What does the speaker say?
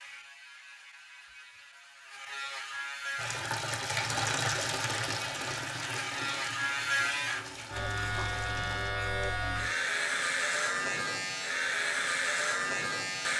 (no speech)